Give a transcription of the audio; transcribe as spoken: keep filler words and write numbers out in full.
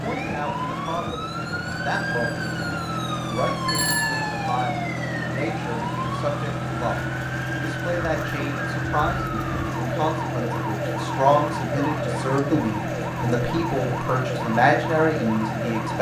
pointing out in the positive. That book, right frequencies of mind, nature became subject to love. Display that change and surprise you, in consequence of which the strong submitted to serve the weak, and the people purchased imaginary ends and the